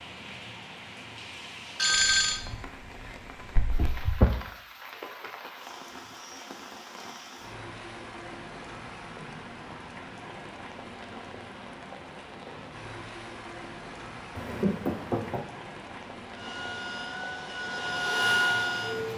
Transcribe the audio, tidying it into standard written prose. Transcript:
(no speech)